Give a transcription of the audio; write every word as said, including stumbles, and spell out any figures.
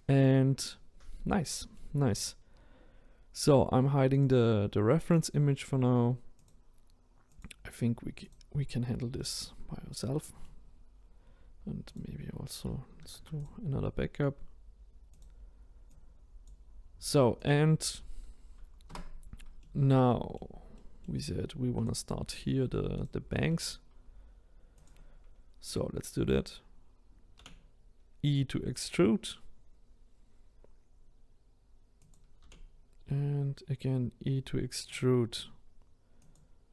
And nice, nice. So I'm hiding the, the reference image for now. I think we, we can handle this by ourselves. And maybe also let's do another backup. So, and now we said we want to start here the, the banks. So let's do that. E to extrude. And again, E to extrude.